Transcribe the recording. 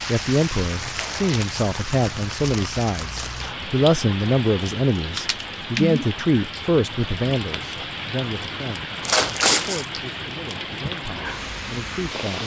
Yet the emperor, seeing himself attacked on so many sides, to lessen the number of his enemies, began to treat first with the Vandals, then with the Franks. The court was committed to his own power, and increased that